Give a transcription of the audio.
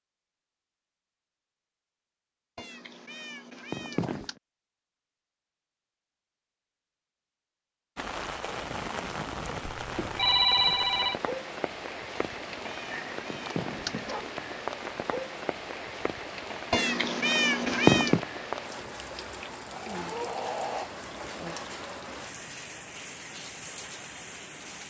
(no speech)